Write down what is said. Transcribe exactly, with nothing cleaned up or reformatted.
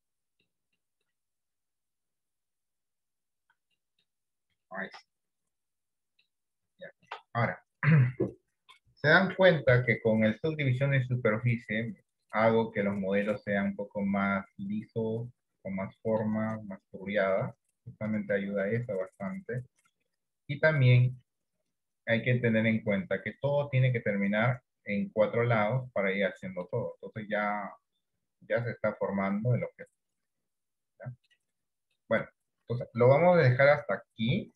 Ahí sí. Ahora, se dan cuenta que con el subdivisión de superficie hago que los modelos sean un poco más lisos, con más forma, más turbiada. Justamente ayuda a eso bastante. Y también hay que tener en cuenta que todo tiene que terminar en cuatro lados para ir haciendo todo. Entonces ya, ya se está formando el objeto. ¿Ya? Bueno, entonces lo vamos a dejar hasta aquí.